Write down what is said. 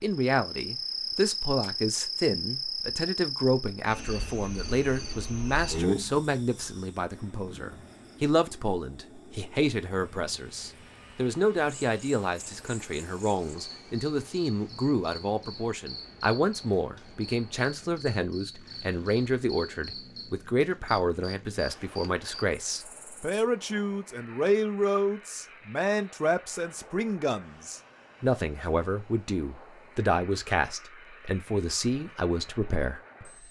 In reality, this Polak is thin, a tentative groping after a form that later was mastered so magnificently by the composer. He loved Poland. He hated her oppressors. There is no doubt he idealized his country and her wrongs, until the theme grew out of all proportion. I once more became Chancellor of the Henroost and Ranger of the Orchard, with greater power than I had possessed before my disgrace. Parachutes and railroads, man-traps and spring guns. Nothing, however, would do. The die was cast, and for the sea I was to prepare.